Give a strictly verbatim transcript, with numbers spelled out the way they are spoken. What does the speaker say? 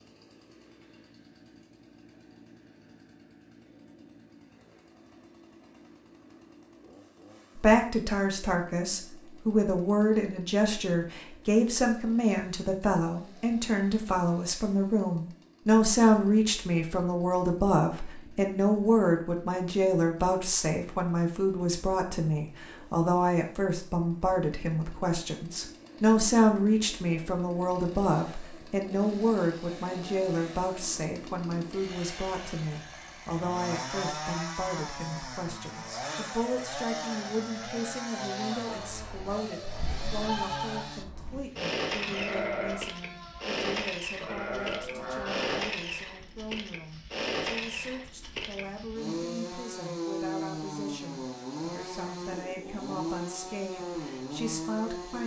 Back to Tarstarchus, who with a word and a gesture gave some command to the fellow, and turned to follow us from the room. No sound reached me from the world above, and no word would my jailer vouchsafe when my food was brought to me, although I at first bombarded him with questions. No sound reached me from the world above, and no word would my jailer vouchsafe when my food was brought to me, although I at first bombarded him with questions. The bullet striking the wooden casing of the window exploded, blowing a hole completely through the embedded masonry. The jailers had all leapt to join the leaders in the throne room, so we searched the labyrinthine prison without opposition. Told herself that I had come off unscathed. She smiled quietly